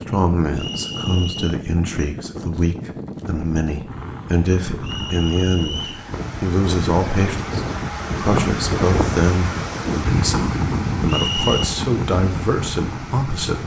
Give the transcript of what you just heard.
strong man succumbs to the intrigues of the weak and the many, and if, in the end, he loses all patience, crushes both them and himself. I'm at a part so diverse and opposite